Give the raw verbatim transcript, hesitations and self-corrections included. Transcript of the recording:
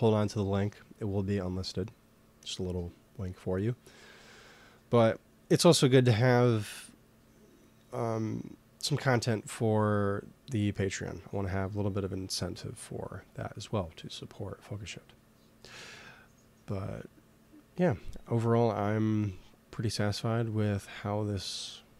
hold on to the link. It will be unlisted. Just a little link for you. But it's also good to have um, some content for the Patreon. I want to have a little bit of incentive for that as well, to support Focus Shift. But yeah, overall, I'm pretty satisfied with how this